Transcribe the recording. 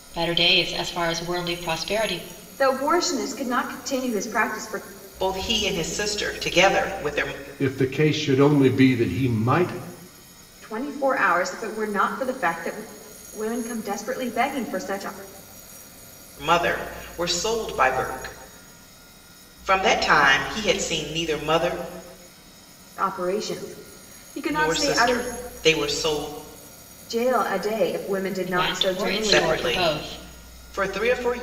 better days as far as worldly prosperity. The abortionist could not continue his practice for both he and his sister together with their... If the case should only be that he might... 24 hours if it were not for the fact that women come desperately begging for such a... Mother were sold by Burke. From that time, he had seen neither mother... Operation. He could not stay out of... They were sold... Jail a day if women did not so separately. For 3 or 4 years.